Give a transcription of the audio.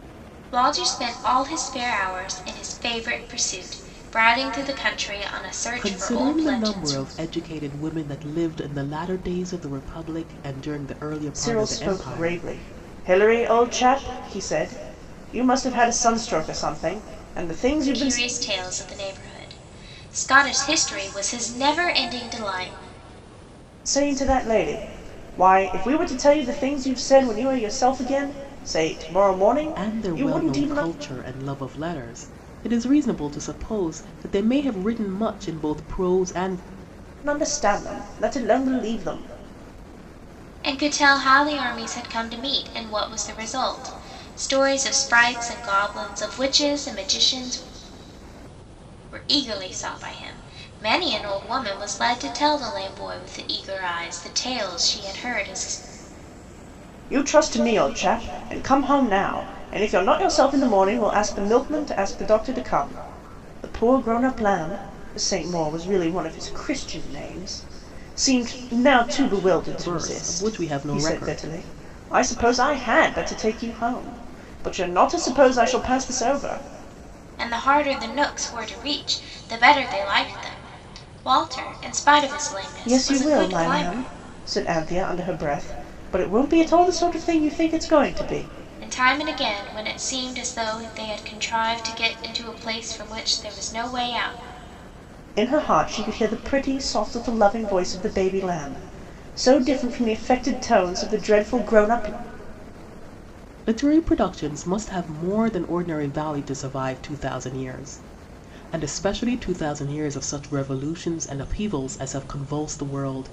Walter spent all his spare hours in his favorite pursuit, riding through the country on a search for old legends. Considering the number of educated women that lived in the latter days of the Republic and during the earlier part of the Empire... Cyril spoke gravely. "Hilary, old chap," he said, "you must have had a sunstroke or something, and the things you've been..." Curious tales of the neighborhood. Scottish history was his never-ending delight. Saying to that lady, "Why, if we were to tell you the things you've said when you are yourself again, say, tomorrow morning, and their well-known culture and love of letters, it is reasonable to suppose that they may have written much in both prose and... understand them, let alone believe them." And could tell how the armies had come to meet and what was the result. Stories of sprites and goblins, of witches and magicians were eagerly sought by him. Many an old woman was led to tell the lame boy with the eager eyes the tales she had heard as... "You trust to me, old chap, and come home now, and if you're not yourself in the morning, we'll ask the milkman to ask the doctor to come." The poor grown-up lamb, St. Maur was really one of his Christian names, seemed now too bewildered to resist. Of which we have no record. He said bitterly, "I suppose I had better take you home, but you're not to suppose I shall pass this over." And the harder the nooks were to reach, the better they liked them. Walter, in spite of his lameness, "Yes, you will, my lamb," said Anthea under her breath, "but it won't be at all the sort of thing you think it's going to be." And time and again, when it seemed as though they had contrived to get into a place from which there was no way out, in her heart she could hear the pretty, soft little loving voice of the baby lamb, so different from the affected tones of the dreadful grown-up... Literary productions must have more than ordinary value to survive 2,000 years, and especially 2,000 years of such revolutions and upheavals as have convulsed the world